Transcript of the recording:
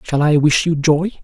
Shall I wish you joy?